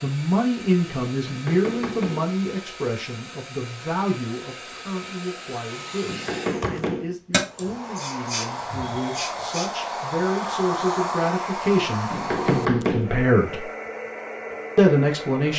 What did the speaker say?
The money income is merely the money expression of the value of currently acquired goods, and is the only medium through which such varied sources of gratification can be compared. An explanation